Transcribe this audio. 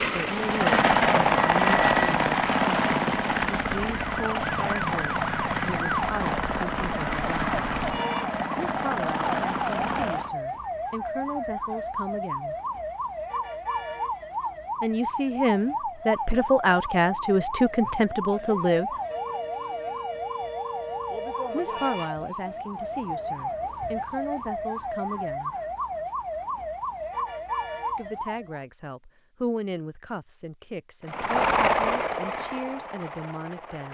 And Colonel Beckles come again. And you see him, that pitiful outcast who is too contemptible to live? Miss Carlyle is asking to see you, sir. And Colonel Beckles come again. Give the tag rags help, who went in with cuffs and kicks and pipes and bullets and cheers and a demonic dance.